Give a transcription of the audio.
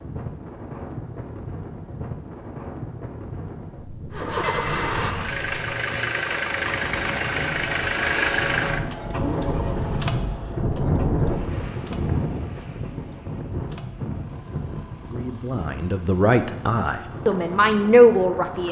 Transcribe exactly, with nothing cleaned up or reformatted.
Blind of the right eye. My noble ruffian.